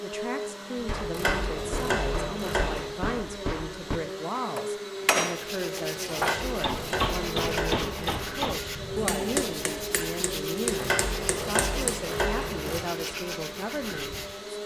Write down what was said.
The tracks cling to the mountain sides almost like vines cling to brick walls, and the curves are so short, one rider and coach, who are new to the engineers, prosperous and happy without a stable government,